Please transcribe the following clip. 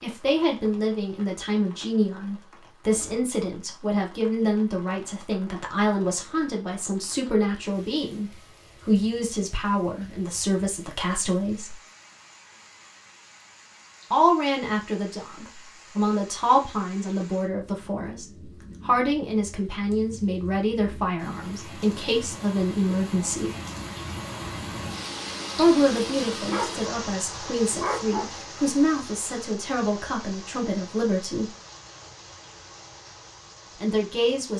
If they had been living in the time of Genion, this incident would have given them the right to think that the island was haunted by some supernatural being who used his power in the service of the castaways. All ran after the dog among the tall pines on the border of the forest. Harding and his companions made ready their firearms in case of an emergency. Barbara the Beautiful stood up as Queen set free, whose mouth was set to a terrible cup and a trumpet of liberty. And their gaze was